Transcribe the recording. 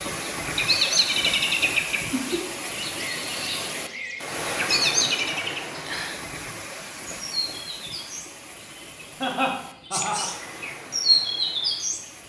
(no speech)